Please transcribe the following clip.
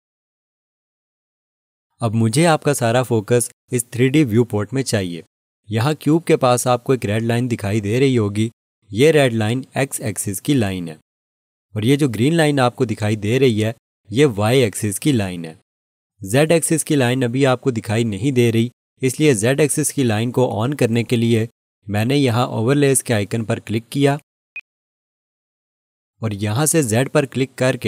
अब मुझे आपका सारा फोकस इस 3D व्यू पोर्ट में चाहिए। यहाँ क्यूब के पास आपको एक रेड लाइन दिखाई दे रही होगी। ये रेड लाइन एक्स एक्सिस की लाइन है और ये जो ग्रीन लाइन आपको दिखाई दे रही है ये वाई एक्सिस की लाइन है। जेड एक्सिस की लाइन अभी आपको दिखाई नहीं दे रही, इसलिए जेड एक्सिस की लाइन को ऑन करने के लिए मैंने यहाँ ओवरलेस के आइकन पर क्लिक किया और यहाँ से Z पर क्लिक करके